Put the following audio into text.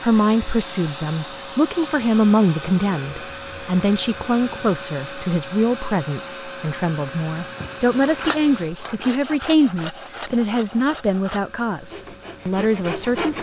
Her mind pursued them, looking for him among the condemned, and then she clung closer to his real presence and trembled more. Don't let us be angry. If you have retained me, then it has not been without cause. Letters of a certain